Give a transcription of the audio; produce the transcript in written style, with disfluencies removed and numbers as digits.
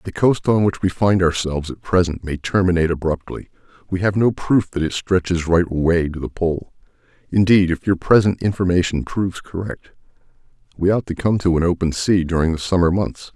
The coast on which we find ourselves at present may terminate abruptly. We have no proof that it stretches right away to the pole. Indeed, if your present information proves correct, we ought to come to an open sea during the summer months.